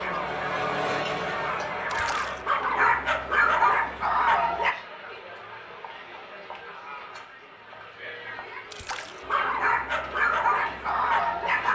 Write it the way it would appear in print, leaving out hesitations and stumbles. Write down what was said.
(no speech)